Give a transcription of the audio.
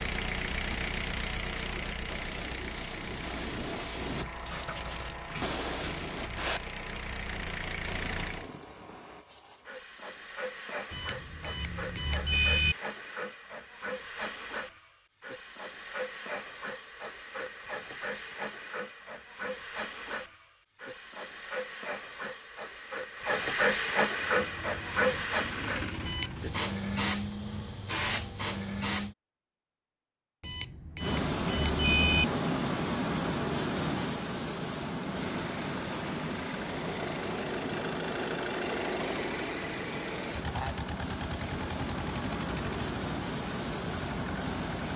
(no speech)